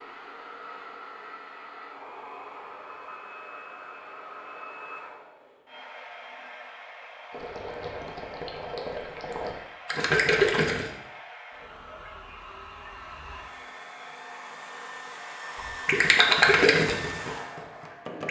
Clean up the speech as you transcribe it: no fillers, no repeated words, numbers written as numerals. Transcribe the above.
(no speech)